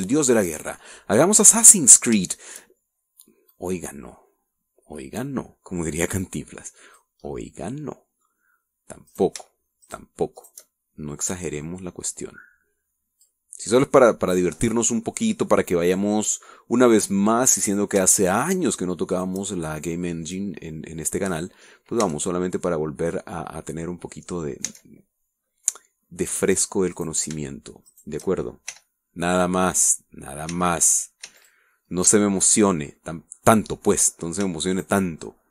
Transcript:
el dios de la guerra. Hagamos Assassin's Creed. Oigan, no. Como diría Cantinflas. Oigan, no. Tampoco. No exageremos la cuestión. Si solo es para divertirnos un poquito, para que vayamos una vez más, diciendo que hace años que no tocábamos la Game Engine en este canal, pues vamos, solamente para volver a tener un poquito de fresco del conocimiento. ¿De acuerdo? Nada más. No se me emocione tanto, pues. No se me emocione tanto.